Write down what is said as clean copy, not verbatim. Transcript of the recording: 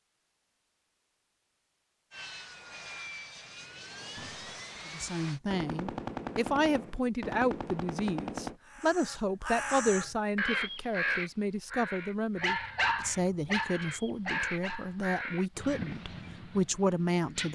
The same thing. If I have pointed out the disease, let us hope that other scientific characters may discover the remedy. Say that he couldn't afford the trip or that we couldn't, which would amount to